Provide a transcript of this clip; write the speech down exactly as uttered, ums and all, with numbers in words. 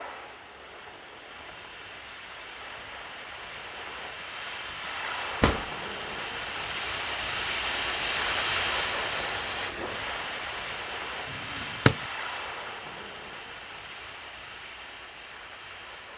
(no speech)